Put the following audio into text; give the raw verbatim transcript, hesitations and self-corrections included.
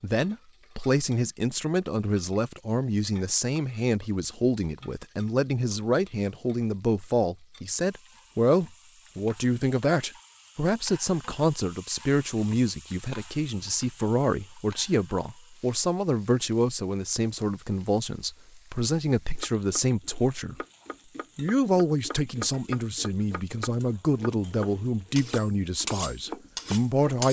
Then, placing his instrument under his left arm using the same hand he was holding it with, and letting his right hand holding the bow fall, he said, "Well, what do you think of that? Perhaps at some concert of spiritual music you've had occasion to see Ferrari, or Chiabra, or some other virtuoso in the same sort of convulsions, presenting a picture of the same torture. You've always taken some interest in me because I'm a good little devil whom deep down you despise. But I